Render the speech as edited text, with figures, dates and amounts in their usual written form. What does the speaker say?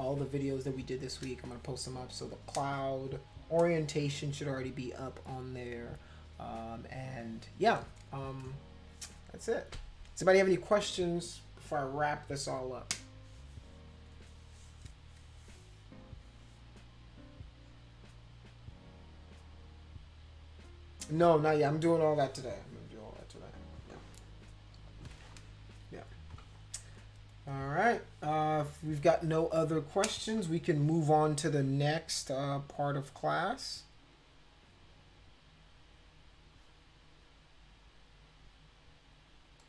all the videos that we did this week. I'm going to post them up. So the cloud orientation should already be up on there. And yeah, that's it. Does anybody have any questions before I wrap this all up? No, not yet. I'm doing all that today. I'm going to do all that today. Yeah. All right. If we've got no other questions, we can move on to the next part of class.